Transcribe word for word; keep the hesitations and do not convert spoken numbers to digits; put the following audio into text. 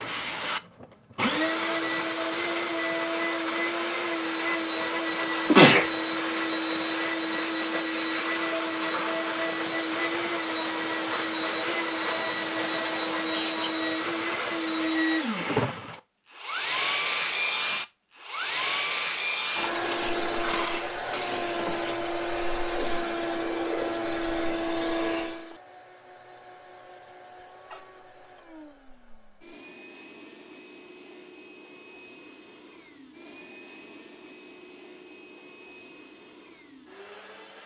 (no speech)